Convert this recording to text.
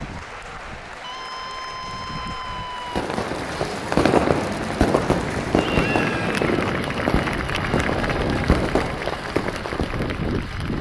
(no speech)